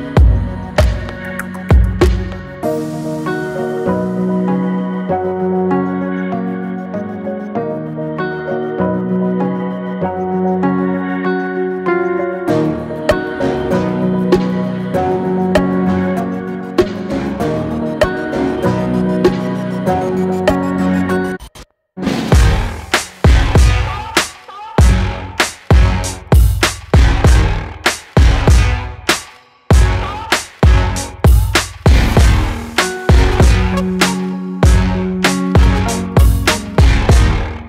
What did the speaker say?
(no speech)